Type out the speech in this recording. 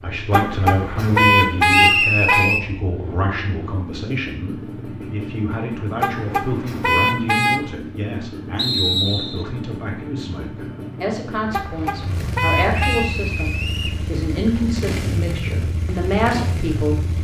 I should like to know how many of you would care for what you call rational conversation if you had it without your filthy brandy and water, yes, and your more filthy tobacco smoke. As a consequence, our actual system is an inconsistent mixture, and the mass of people